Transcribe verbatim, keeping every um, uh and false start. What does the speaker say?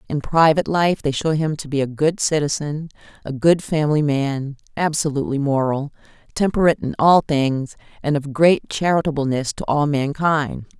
In private life, they show him to be a good citizen, a good family man, absolutely moral, temperate in all things, and of great charitableness to all mankind.